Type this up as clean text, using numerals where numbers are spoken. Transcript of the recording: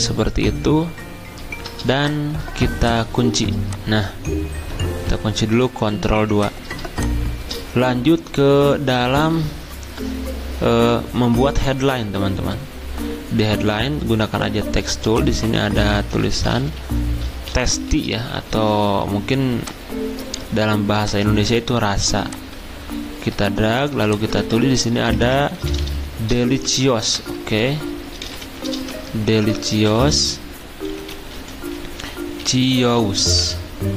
seperti itu, dan kita kunci. Nah, kita kunci dulu Ctrl 2. Lanjut ke dalam membuat headline, teman-teman. Di headline gunakan aja text tool. Di sini ada tulisan tasty ya, atau mungkin dalam bahasa Indonesia itu rasa. Kita drag, lalu kita tulis. Di sini ada delicious. Oke. Delicious. Cheers.